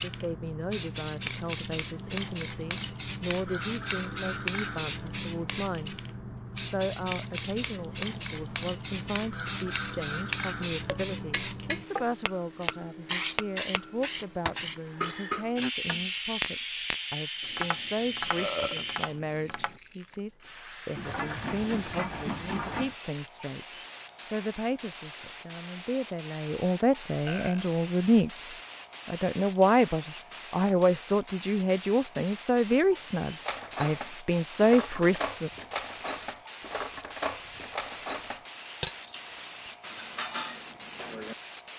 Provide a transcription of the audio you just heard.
This gave me no desire to cultivate his intimacy, nor did he seem to make any advances towards mine, so our occasional intercourse was confined to the exchange of mere civilities. Mr. Butterwell got out of his chair and walked about the room with his hands in his pockets. "I've been so fresh since my marriage," he said, "that it has been impossible for me to keep things straight." So the papers were put down, and there they lay all that day and all the next. "I don't know why, but I always thought that you had your things so very snug. I've been so pressed."